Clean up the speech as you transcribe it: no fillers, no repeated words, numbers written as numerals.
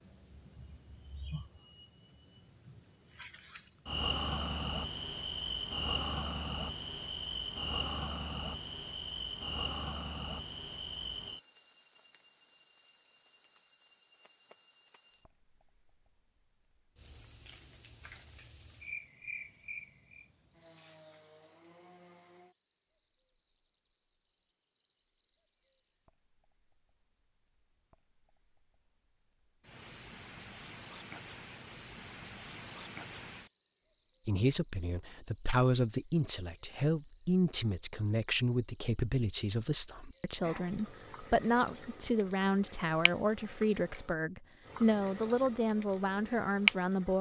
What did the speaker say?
In his opinion, the powers of the intellect held intimate connection with the capabilities of the stomach. Children, but not to the Round Tower or to Friedrichsburg. No, the little damsel wound her arms round the boy.